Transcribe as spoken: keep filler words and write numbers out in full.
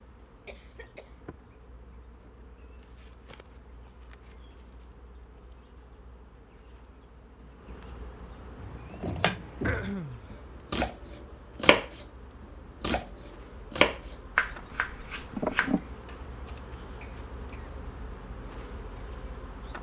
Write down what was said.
(no speech)